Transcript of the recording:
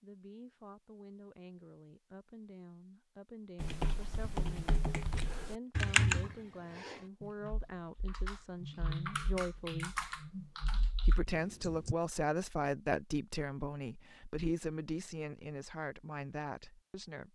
The bee fought the window angrily, up and down, for several minutes, then found the open glass and whirled out into the sunshine, joyfully. He pretends to look well satisfied, that deep Tiramboni, but he's a Medicean in his heart, mind that. Prisoner.